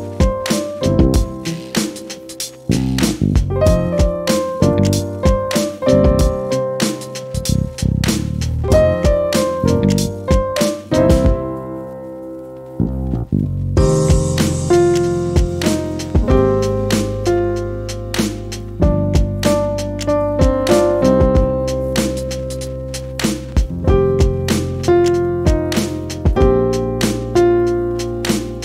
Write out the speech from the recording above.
(no speech)